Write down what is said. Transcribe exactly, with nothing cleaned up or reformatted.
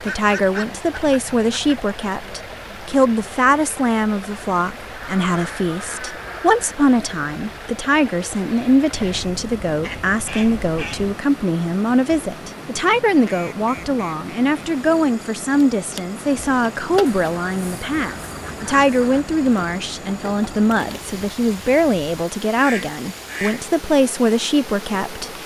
The tiger went to the place where the sheep were kept, killed the fattest lamb of the flock, and had a feast. Once upon a time, the tiger sent an invitation to the goat, asking the goat to accompany him on a visit. The tiger and the goat walked along, and after going for some distance, they saw a cobra lying in the path. The tiger went through the marsh and fell into the mud so that he was barely able to get out again. Went to the place where the sheep were kept,